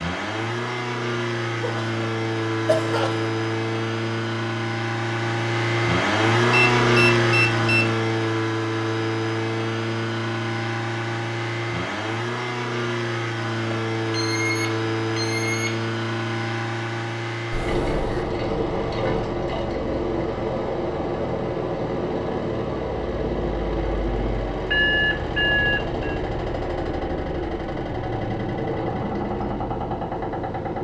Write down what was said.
(no speech)